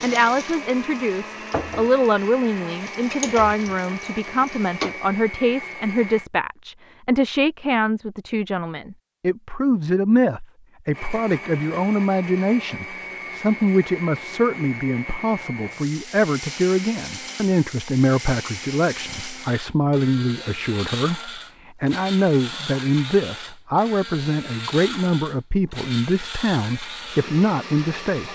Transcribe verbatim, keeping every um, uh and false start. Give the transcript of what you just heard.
and Alice was introduced, a little unwillingly, into the drawing room to be complimented on her taste and her dispatch, and to shake hands with the two gentlemen. It proves it a myth, a product of your own imagination, something which it must certainly be impossible for you ever to fear again. An interest in Mayor Packard's election, I smilingly assured her, and I know that in this I represent a great number of people in this town, if not in the state.